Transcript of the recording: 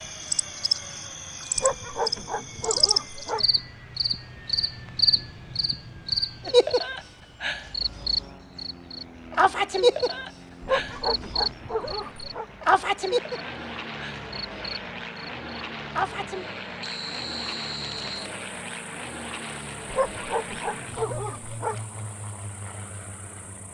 (no speech)